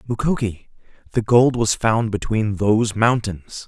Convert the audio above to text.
Mukoki, the gold was found between those mountains.